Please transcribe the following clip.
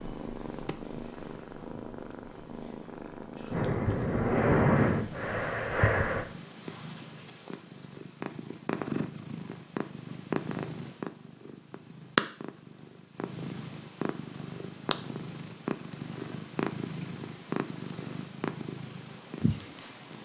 (no speech)